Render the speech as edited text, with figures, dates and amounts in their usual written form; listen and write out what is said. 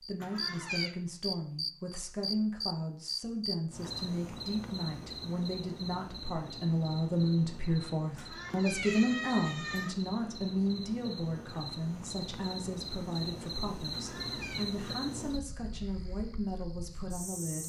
The night was dark and stormy, with scudding clouds so dense as to make deep night when they did not part and allow the moon to peer forth. I was given an elm, and not a mean deal-board coffin, such as is provided for paupers, and a handsome escutcheon of white metal was put on the lid,